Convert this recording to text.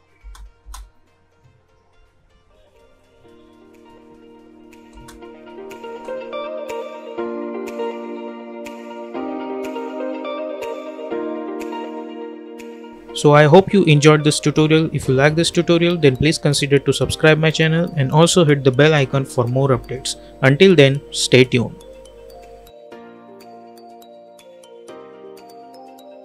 So I hope you enjoyed this tutorial. If you like this tutorial, then please consider to subscribe my channel and also hit the bell icon for more updates. Until then, stay tuned.